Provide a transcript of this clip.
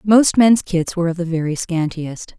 Most men's kits were of the very scantiest.